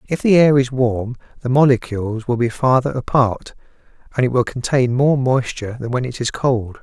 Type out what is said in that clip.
If the air is warm, the molecules will be farther apart, and it will contain more moisture than when it is cold.